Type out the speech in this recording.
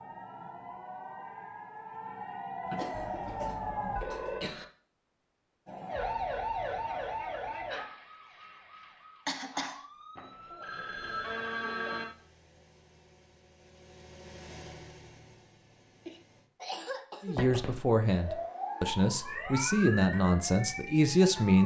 Years beforehand. We see in that nonsense the easiest means